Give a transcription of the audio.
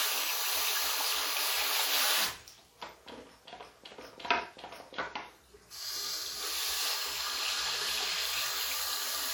(no speech)